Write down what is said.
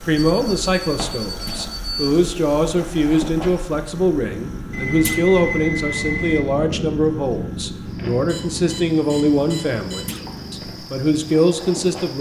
Primo, the cycloscopes, whose jaws are fused into a flexible ring and whose gill openings are simply a large number of holes, in order consisting of only one family, but whose gills consist of